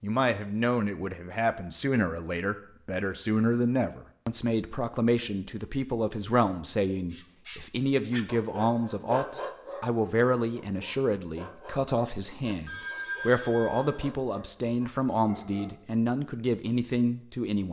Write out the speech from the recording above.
You might have known it would have happened sooner or later, better sooner than never. Once made proclamation to the people of his realm, saying, If any of you give alms of aught, I will verily and assuredly cut off his hand. Wherefore all the people abstained from almsdeed, and none could give anything to anyone.